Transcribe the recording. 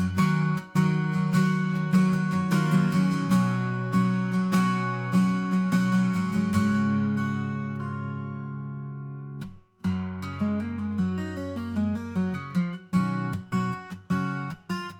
(no speech)